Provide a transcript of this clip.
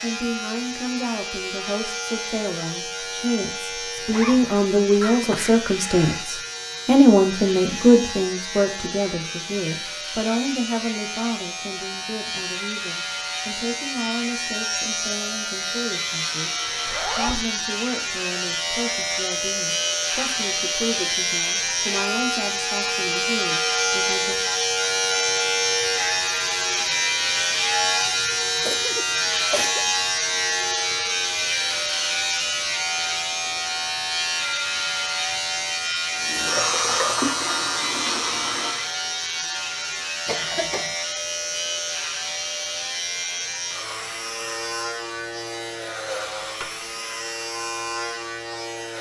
and behind come galloping the hosts of fair ones, chance, speeding on the wheels of circumstance. Anyone can make good things work together for good, but only the Heavenly Father can bring good out of evil, and taking all our mistakes and failings and foolishnesses, cause them to work for our most perfect well-being. Trust me to prove it to Him, to my own satisfaction and His, if I can.